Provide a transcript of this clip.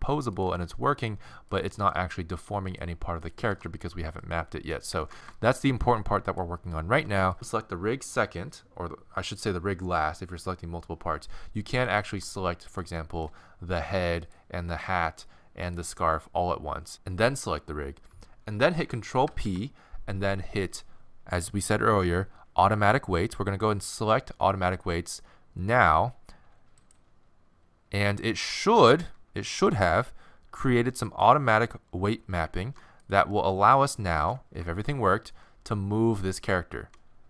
posable and it's working, but it's not actually deforming any part of the character because we haven't mapped it yet. So that's the important part that we're working on right now. Select the rig second, or I should say the rig last if you're selecting multiple parts. You can actually select, for example, the head and the hat and the scarf all at once, and then select the rig, and then hit Control P, and then hit, as we said earlier, automatic weights. We're going to go and select automatic weights now, and it should have created some automatic weight mapping that will allow us now, if everything worked, to move this character.